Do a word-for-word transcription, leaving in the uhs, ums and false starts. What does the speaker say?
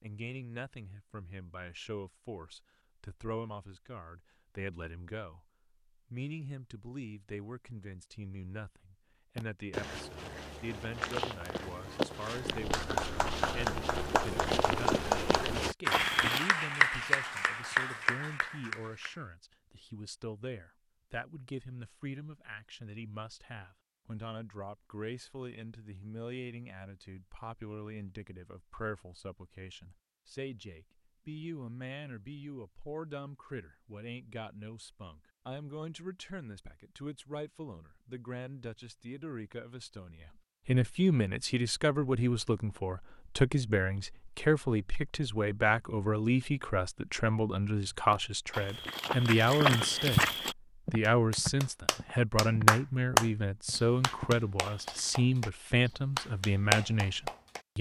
and gaining nothing from him by a show of force to throw him off his guard, they had let him go, meaning him to believe they were convinced he knew nothing, and that the episode, the adventure of the night, was, as far as they were concerned, ended, finished, done, and escape, and leave them in possession of a sort of guarantee or assurance that he was still there. That would give him the freedom of action that he must have. Quintana dropped gracefully into the humiliating attitude popularly indicative of prayerful supplication. "Say, Jake, be you a man or be you a poor dumb critter what ain't got no spunk? I am going to return this packet to its rightful owner, the Grand Duchess Theodorica of Estonia." In a few minutes he discovered what he was looking for, took his bearings, carefully picked his way back over a leafy crust that trembled under his cautious tread, and the hour instead, the hours since then, had brought a nightmare of events so incredible as to seem but phantoms of the imagination.